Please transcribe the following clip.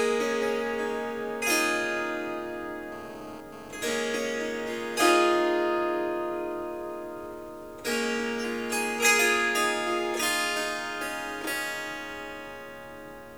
(no speech)